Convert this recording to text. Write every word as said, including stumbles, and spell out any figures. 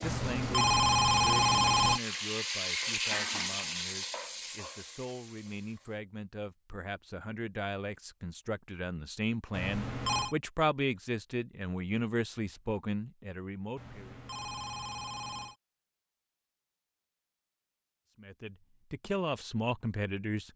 This language, preserved in the corner of Europe by a few thousand mountaineers, is the sole remaining fragment of perhaps a hundred dialects constructed on the same plan, which probably existed and were universally spoken at a remote period. This method, to kill off small competitors,